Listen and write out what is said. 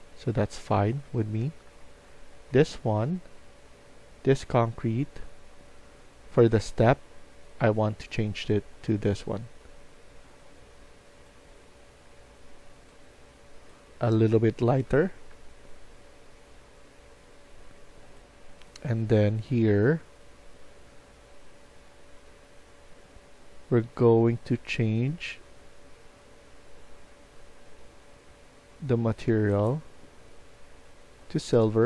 so that's fine with me. This one, this concrete, for the step, I want to change it to this one. A little bit lighter. And then here, we're going to change the material to silver.